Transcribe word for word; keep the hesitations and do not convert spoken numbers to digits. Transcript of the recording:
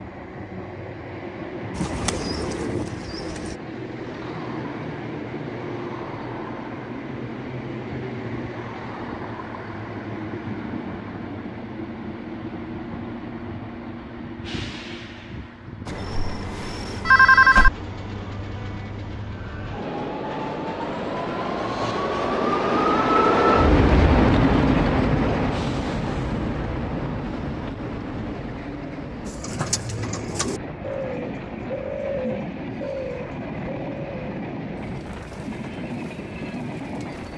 (no speech)